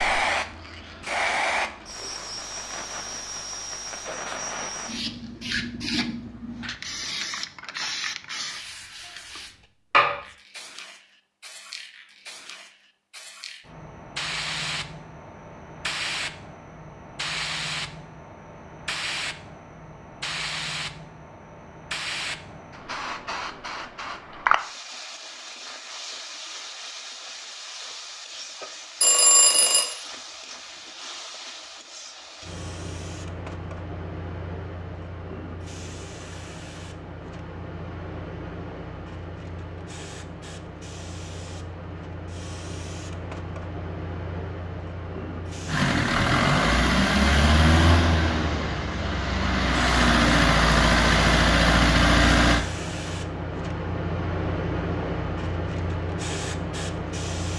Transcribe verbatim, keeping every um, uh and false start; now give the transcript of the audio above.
(no speech)